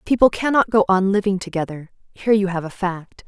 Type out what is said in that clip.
People cannot go on living together. Here you have a fact.